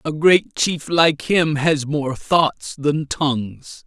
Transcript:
A great chief like him has more thoughts than tongues.